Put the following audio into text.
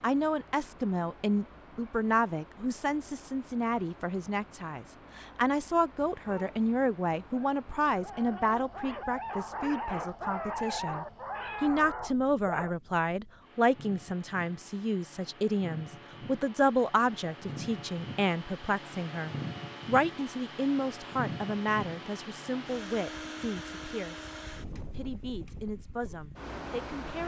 I know an Eskimo in Upernavik who sends to Cincinnati for his neckties, and I saw a goat herder in Uruguay who won a prize in a Battle Creek breakfast food puzzle competition." "He knocked him over," I replied, liking sometimes to use such idioms, with the double object of teaching and perplexing her. "Right into the inmost heart of a matter does her simple wit seem to pierce. Pity beats in its bosom. They compare